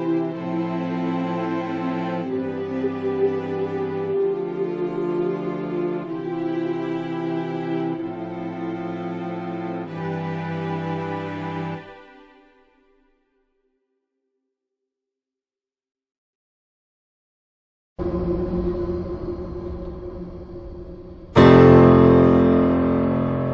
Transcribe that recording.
(no speech)